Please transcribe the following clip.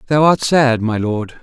Thou art sad, my lord.